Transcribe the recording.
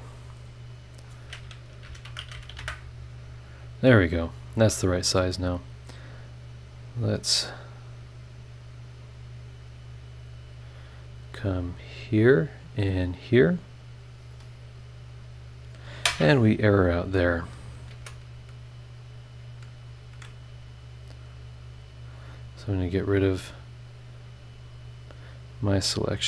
There we go. That's the right size now. Let's come here and here. And we error out there. So I'm going to get rid of my selection.